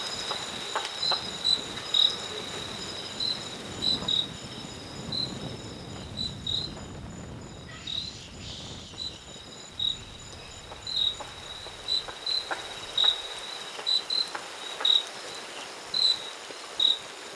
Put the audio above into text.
(no speech)